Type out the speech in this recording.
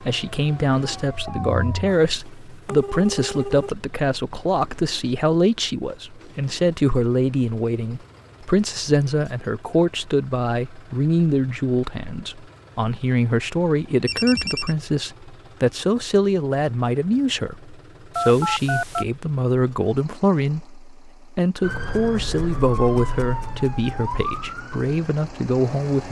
As she came down the steps of the garden terrace, the princess looked up at the castle clock to see how late she was, and said to her lady-in-waiting. Princess Zenza and her court stood by, wringing their jeweled hands. On hearing her story, it occurred to the princess that so silly a lad might amuse her. So she gave the mother a golden florin, and took poor silly Bobo with her to be her page, brave enough to go home with